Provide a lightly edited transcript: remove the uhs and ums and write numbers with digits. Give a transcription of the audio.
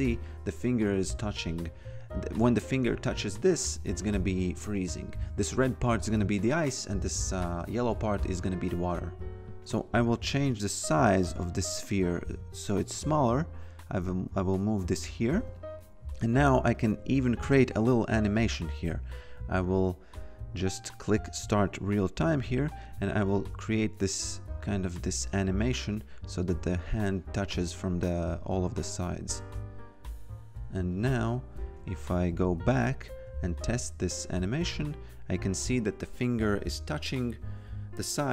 See, the finger is touching. When the finger touches this, it's going to be freezing. This red part is going to be the ice, and this yellow part is going to be the water. So I will change the size of this sphere so it's smaller. I will move this here. And now I can even create a little animation here. I will just click start real time here, and I will create this kind of this animation so that the hand touches from all of the sides. And now if I go back and test this animation, I can see that the finger is touching the side.